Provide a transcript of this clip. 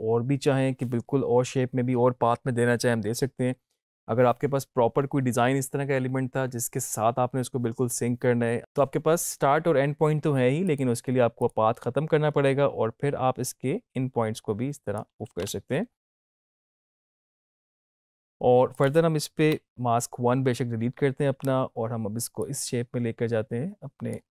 और भी चाहें कि बिल्कुल और शेप में भी और पाथ में देना चाहें हम दे सकते हैं। अगर आपके पास प्रॉपर कोई डिज़ाइन इस तरह का एलिमेंट था जिसके साथ आपने उसको बिल्कुल सिंक करना है, तो आपके पास स्टार्ट और एंड पॉइंट तो है ही, लेकिन उसके लिए आपको पाथ ख़त्म करना पड़ेगा और फिर आप इसके इन पॉइंट्स को भी इस तरह मूव कर सकते हैं। और फर्दर हम इस पे मास्क 1 बेशक डिलीट करते हैं अपना, और हम अब इसको इस शेप में लेकर जाते हैं अपने